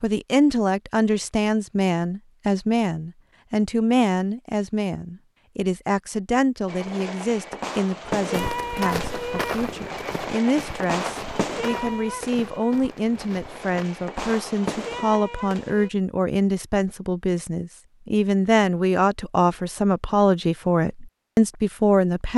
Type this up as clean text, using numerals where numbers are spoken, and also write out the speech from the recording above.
For the intellect understands man, and to man as man. It is accidental that he exists in the present, past, or future. In this dress, we can receive only intimate friends or persons who call upon urgent or indispensable business. Even then, we ought to offer some apology for it. Before in the past,